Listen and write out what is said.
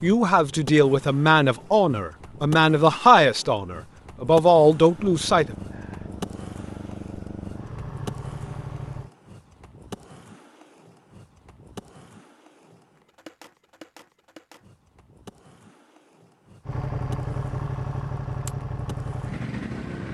You have to deal with a man of honor, a man of the highest honor. Above all, don't lose sight of that.